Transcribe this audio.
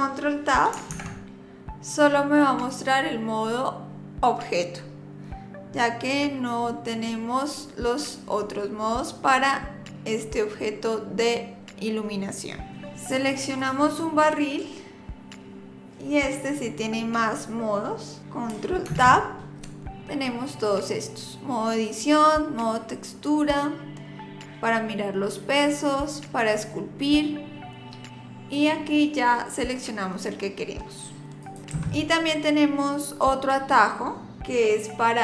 Control Tab solo me va a mostrar el modo objeto, ya que no tenemos los otros modos para este objeto de iluminación. Seleccionamos un barril y este sí tiene más modos. Control Tab, tenemos todos estos: modo edición, modo textura, para mirar los pesos, para esculpir, y aquí ya seleccionamos el que queremos. Y también tenemos otro atajo que es para